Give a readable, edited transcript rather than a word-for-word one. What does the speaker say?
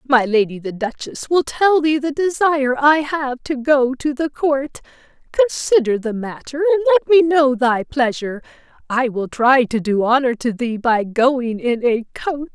My lady the Duchess will tell thee the desire I have to go to the court. Consider the matter, and let me know thy pleasure. I will try to do honour to thee by going in a coat